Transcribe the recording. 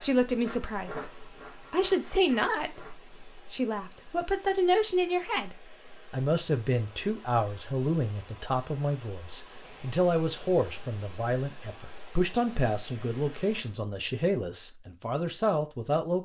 She looked at me surprised. "I should say not." She laughed. "What put such a notion in your head?" I must have been 2 hours hallooing at the top of my voice until I was hoarse from the violent effort. Pushed on past some good locations on the Chehalis and farther south without